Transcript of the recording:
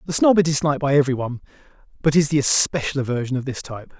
The snob is disliked by everyone, but is the especial version of this type.